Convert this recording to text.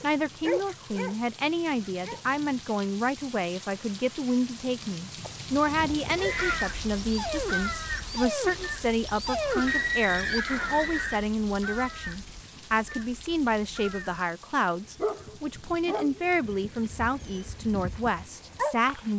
Neither king nor queen had any idea that I meant going right away if I could get the wind to take me, nor had he any conception of the existence of a certain steady upper current of air which was always setting in one direction, as could be seen by the shape of the higher clouds, which pointed invariably from southeast to northwest. Sat and